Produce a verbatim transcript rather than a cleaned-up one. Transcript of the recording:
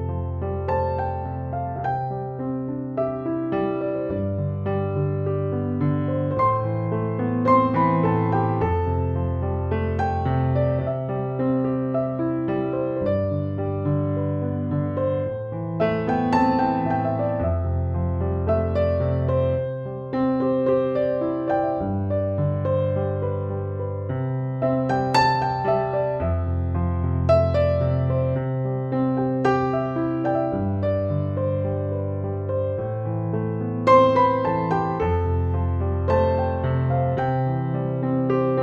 (no speech)